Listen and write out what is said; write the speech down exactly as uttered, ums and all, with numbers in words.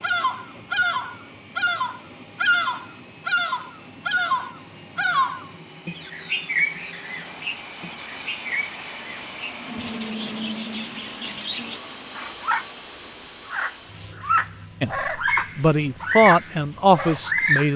But he fought and office made